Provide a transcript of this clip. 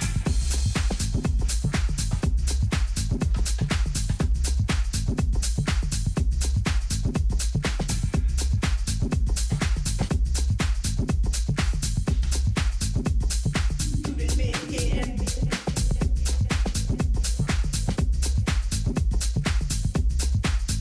(no speech)